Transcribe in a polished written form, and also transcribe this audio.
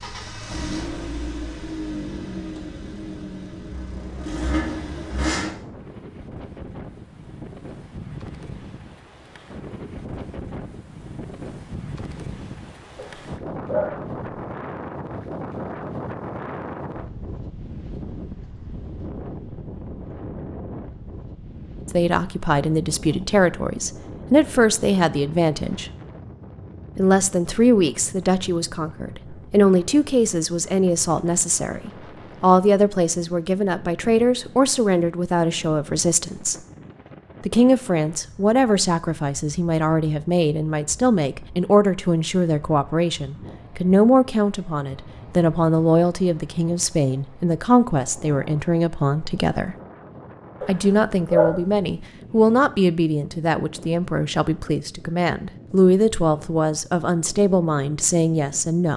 They had occupied in the disputed territories, and at first they had the advantage. In less than 3 weeks, the duchy was conquered. In only 2 cases was any assault necessary. All the other places were given up by traitors or surrendered without a show of resistance. The King of France, whatever sacrifices he might already have made and might still make in order to ensure their cooperation, could no more count upon it than upon the loyalty of the King of Spain in the conquest they were entering upon together. I do not think there will be many who will not be obedient to that which the Emperor shall be pleased to command. Louis XII was of unstable mind, saying yes and no.